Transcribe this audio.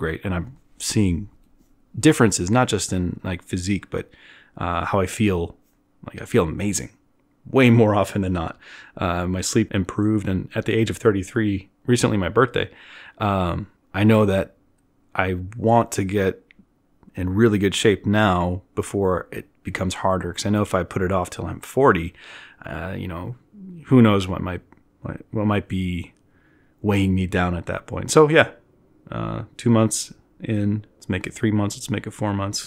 great. And I'm seeing differences, not just in like physique, but how I feel. Like I feel amazing way more often than not. My sleep improved. And at the age of 33, recently my birthday, I know that I want to get in really good shape now before it becomes harder. Because I know if I put it off till I'm 40, you know, who knows what might be weighing me down at that point. So yeah, 2 months in, let's make it 3 months, let's make it 4 months.